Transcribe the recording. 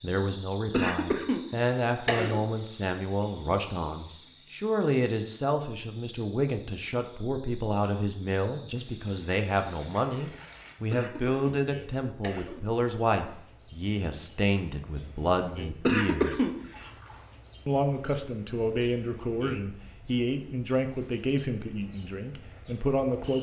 There was no reply, and after a moment Samuel rushed on. Surely it is selfish of Mr. Wigant to shut poor people out of his mill just because they have no money. We have builded a temple with pillars white. Ye have stained it with blood and tears. Long accustomed to obey under coercion, he ate and drank what they gave him to eat and drink, and put on the cloak